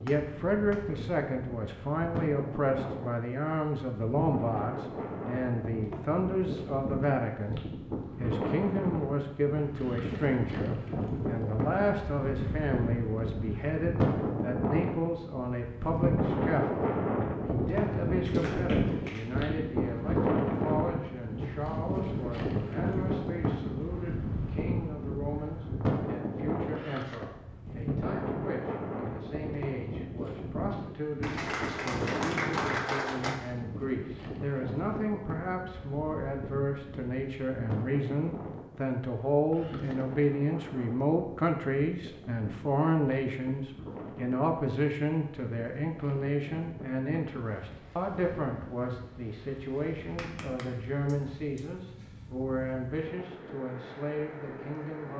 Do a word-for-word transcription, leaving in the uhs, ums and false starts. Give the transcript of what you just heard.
Yet Frederick the Second was finally oppressed by the arms of the Lombards and the thunders of the Vatican. His kingdom was given to a stranger, and the last of his family was beheaded at Naples on a public scaffold. The death of his competitors united the Electoral College, and Charles was unanimously saluted King of the Romans and future Emperor, a title which, in the same age, was prostituted for the uses of Britain and Greece. There is nothing perhaps more adverse to nature and reason than to hold in obedience remote countries and foreign nations in opposition to their inclination and interest. Far different was the situation of the German Caesars, who were ambitious to enslave the kingdom of